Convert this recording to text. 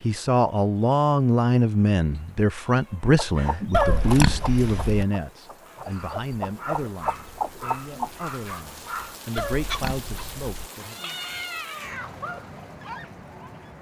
he saw a long line of men, their front bristling with the blue steel of bayonets, and behind them other lines, and yet other lines, and the great clouds of smoke that had